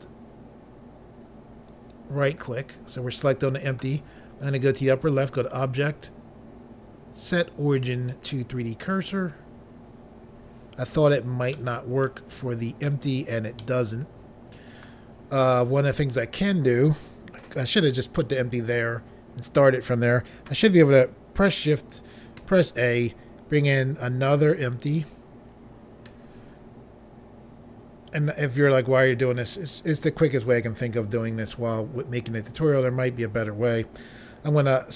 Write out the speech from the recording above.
right click. So we're selected on the empty. I'm going to go to the upper left, go to Object, Set Origin to 3D Cursor. I thought it might not work for the empty, and it doesn't. One of the things I can do, I should have just put the empty there and started from there. I should be able to press Shift, press A, bring in another empty. And if you're like, why are you doing this? It's the quickest way I can think of doing this while making a tutorial. There might be a better way. I'm going to